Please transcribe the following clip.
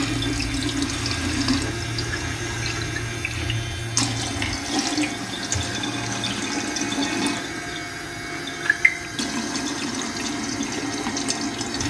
(no speech)